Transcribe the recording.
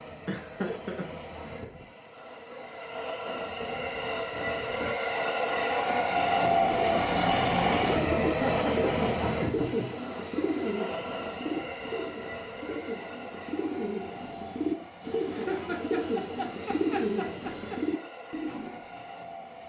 (no speech)